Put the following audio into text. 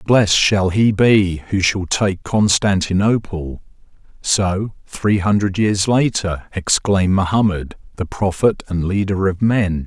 Blessed shall he be who shall take Constantinople. So, 300 years later, exclaimed Muhammad, the prophet and leader of men,